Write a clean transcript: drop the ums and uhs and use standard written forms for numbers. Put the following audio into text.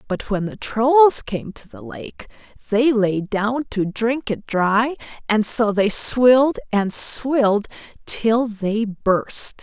But when the trolls came to the lake, they lay down to drink it dry, and so they swilled and swilled till they burst.